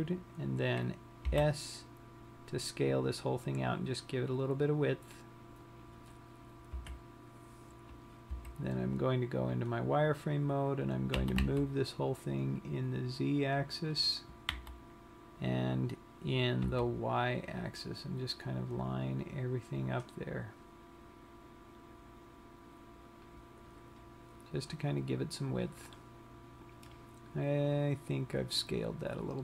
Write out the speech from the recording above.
and then S to scale this whole thing out and just give it a little bit of width. Then I'm going to go into my wireframe mode and I'm going to move this whole thing in the Z axis and in the Y axis and just kind of line everything up there. Just to kind of give it some width. I think I've scaled that a little